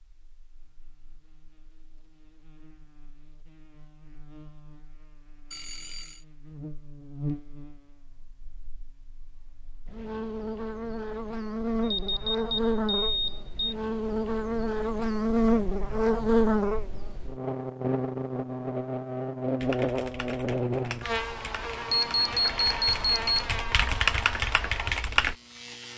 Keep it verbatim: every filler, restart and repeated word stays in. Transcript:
(no speech)